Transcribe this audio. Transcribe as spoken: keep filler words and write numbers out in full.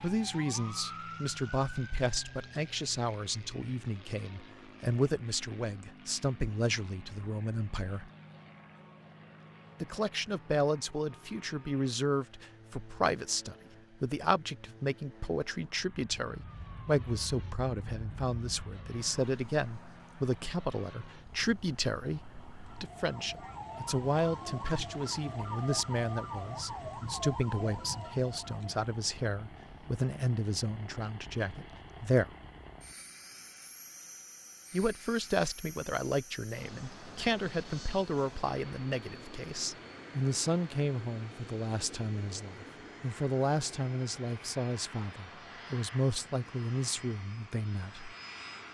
For these reasons, Mister Boffin passed but anxious hours until evening came, and with it Mister Wegg, stumping leisurely to the Roman Empire. The collection of ballads will in future be reserved for private study, with the object of making poetry tributary. Wegg was so proud of having found this word that he said it again, with a capital letter, tributary, to friendship. It's a wild, tempestuous evening when this man that was, stooping to wipe some hailstones out of his hair with an end of his own drowned jacket. There. You had first asked me whether I liked your name, and candor had compelled a reply in the negative case. When the son came home for the last time in his life, and for the last time in his life saw his father, it was most likely in this room that they met.